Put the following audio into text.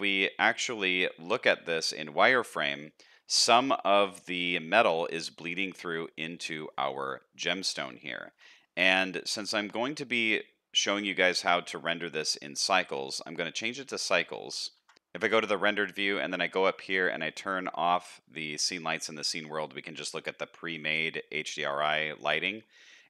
we actually look at this in wireframe, some of the metal is bleeding through into our gemstone here. And since I'm going to be showing you guys how to render this in cycles, I'm going to change it to cycles. If I go to the rendered view and then I go up here and I turn off the scene lights in the scene world, we can just look at the pre-made HDRI lighting.